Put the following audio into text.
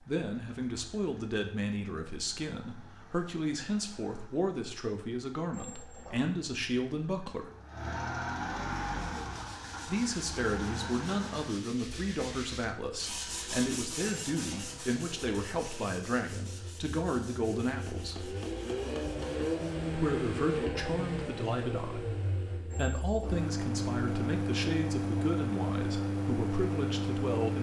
Then, having despoiled the dead man-eater of his skin, Hercules henceforth wore this trophy as a garment, and as a shield and buckler. These Hesperides were none other than the 3 daughters of Atlas, and it was their duty, in which they were helped by a dragon, to guard the golden apples, where their verdure charmed the delighted eye. And all things conspired to make the shades of the good and wise, who were privileged to dwell in